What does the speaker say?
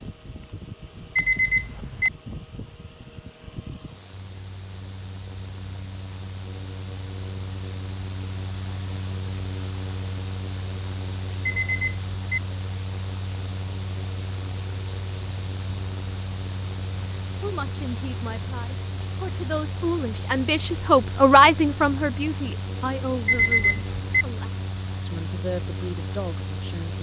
Too much indeed, my pride, for to those foolish, ambitious hopes arising from her beauty, I owe her ruin. Alas. To preserve the breed of dogs who have shown